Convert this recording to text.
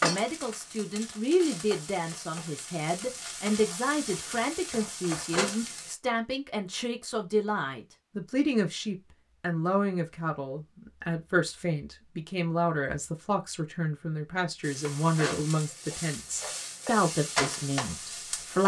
The medical student really did dance on his head and excited frantic enthusiasm, stamping and shrieks of delight. The bleating of sheep and lowing of cattle, at first faint, became louder as the flocks returned from their pastures and wandered amongst the tents. Felt of this mint.